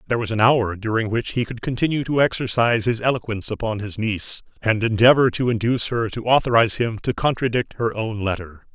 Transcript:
There was an hour during which he could continue to exercise his eloquence upon his niece, and endeavor to induce her to authorize him to contradict her own letter.